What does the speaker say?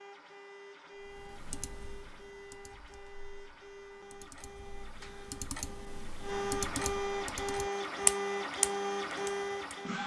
(no speech)